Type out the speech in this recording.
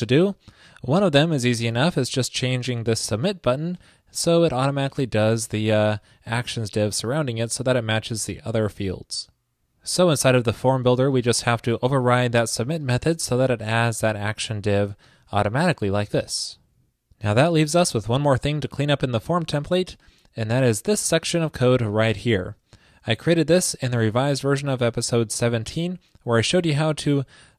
to do. One of them is easy enough. It's just changing the submit button so it automatically does the actions div surrounding it so that it matches the other fields. So inside of the form builder, we just have to override that submit method so that it adds that action div automatically like this. Now that leaves us with one more thing to clean up in the form template, and that is this section of code right here. I created this in the revised version of episode 17, where I showed you how to